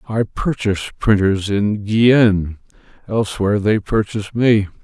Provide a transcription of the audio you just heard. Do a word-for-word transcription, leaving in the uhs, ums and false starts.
I purchased printers in Guyenne. Elsewhere, they purchased me.